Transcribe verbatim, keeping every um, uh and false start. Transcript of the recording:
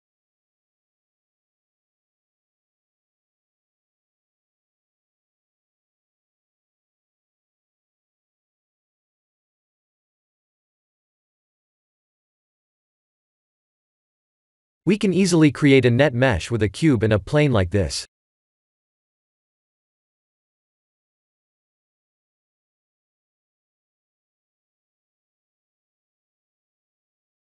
We can easily create a net mesh with a cube and a plane like this.